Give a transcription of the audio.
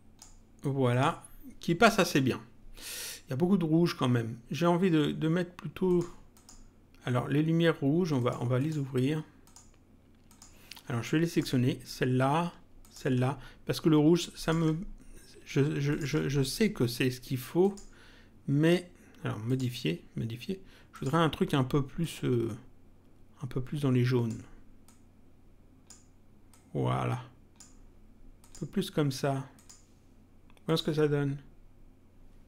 Voilà, qui passe assez bien. Il y a beaucoup de rouge quand même. J'ai envie de mettre plutôt... Alors, les lumières rouges, on va les ouvrir. Alors, je vais les sélectionner. Celle-là, celle-là. Parce que le rouge, ça me... Je sais que c'est ce qu'il faut. Mais... Alors, modifier. Je voudrais un truc un peu plus dans les jaunes. Voilà. Un peu plus comme ça. Voilà ce que ça donne.